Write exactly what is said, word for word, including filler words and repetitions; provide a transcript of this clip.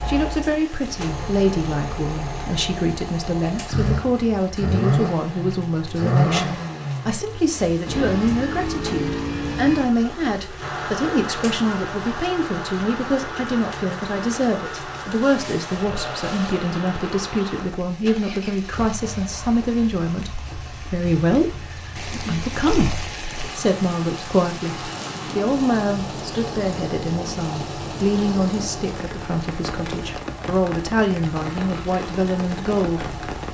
She looked a very pretty, ladylike woman, as she greeted Mister Lennox with the cordiality due to one who was almost a relation. "I simply say that you owe me no gratitude, and I may add that any expression of it would be painful to me, because I do not feel that I deserve it. The worst is, the wasps are impudent enough to dispute it with one, even at the very crisis and summit of enjoyment." "Very well, I will come," said Margaret quietly. The old man stood bareheaded in the sun, leaning on his stick at the front of his cottage, for old Italian binding of white vellum and gold.